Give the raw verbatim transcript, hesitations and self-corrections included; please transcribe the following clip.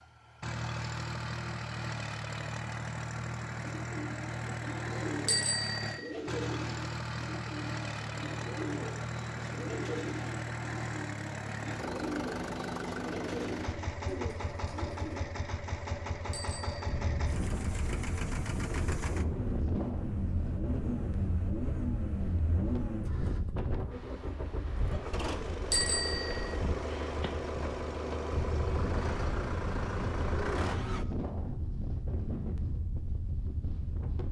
(no speech)